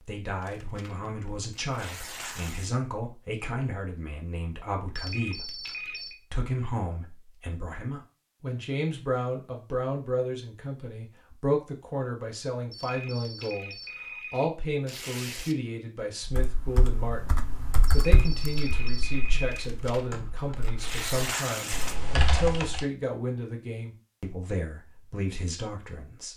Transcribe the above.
They died when Muhammad was a child, and his uncle, a kind-hearted man named Abu Talib, took him home and brought him up. When James Brown of Brown Brothers and Company broke the corner by selling 5 million gold, all payments were repudiated by Smith, Gould, and Martin, but they continued to receive checks at Belden and Companies for some time until the street got wind of the game. People there believed his doctrines.